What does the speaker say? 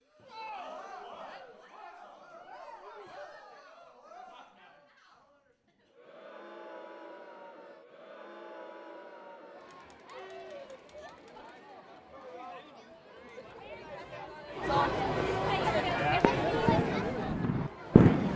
(no speech)